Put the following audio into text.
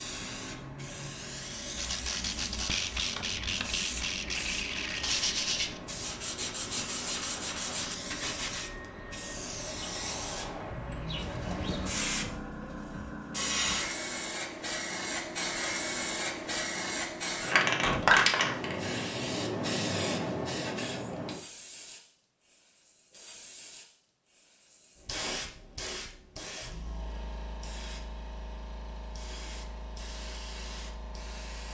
(no speech)